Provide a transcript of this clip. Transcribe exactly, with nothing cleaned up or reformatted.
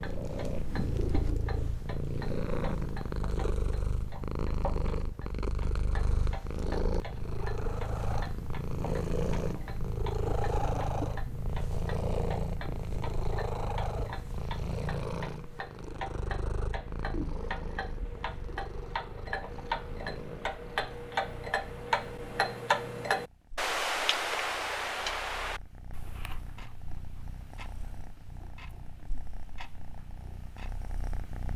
(no speech)